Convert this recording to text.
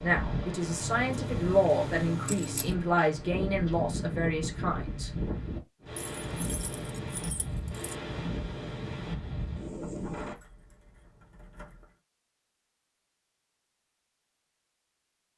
Now, it is a scientific law that increase implies gain and loss of various kinds.